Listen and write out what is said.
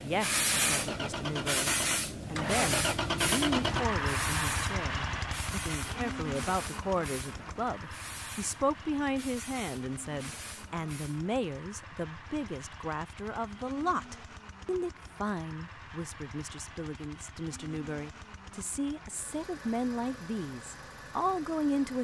Yes, said Mr. Newberry, and then, leaning forwards in his chair, looking carefully about the corridors of the club, he spoke behind his hand and said, "And the mayor's the biggest grafter of the lot." "Isn't it fine," whispered Mr. Spillikins to Mr. Newberry, "to see a set of men like these all going into a